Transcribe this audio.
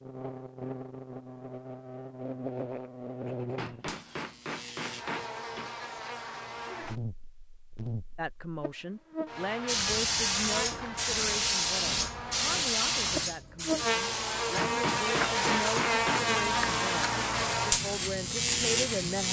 That commotion, Lanyard wasted no consideration whatever. Upon the authors of that commotion, Lanyard wasted no consideration whatever. If Bold were anticipated and met